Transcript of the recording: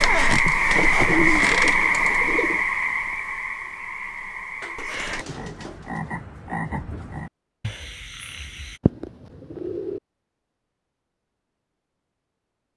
(no speech)